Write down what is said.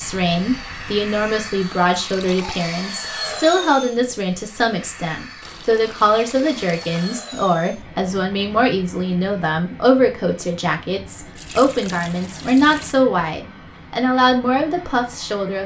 reign, the enormously broad-shouldered appearance still held in this reign to some extent, though the collars of the jerkins, or, as one may more easily know them, overcoats or jackets, open garments, were not so wide, and allowed more of the puffed shoulder